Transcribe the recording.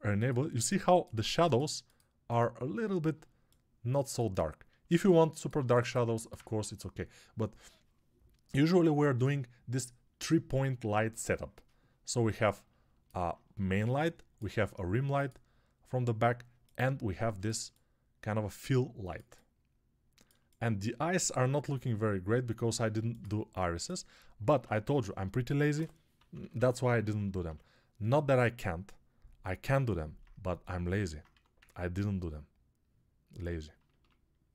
are enabled, you see how the shadows are a little bit not so dark. If you want super dark shadows, of course, it's okay. But usually we're doing this 3-point light setup. So we have a main light, we have a rim light from the back, and we have this kind of a fill light. And the eyes are not looking very great because I didn't do irises, but I told you I'm pretty lazy. That's why I didn't do them. Not that I can do them, but I'm lazy. I didn't do them. Lazy.